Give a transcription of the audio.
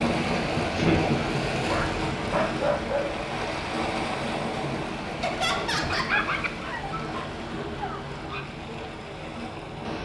(no speech)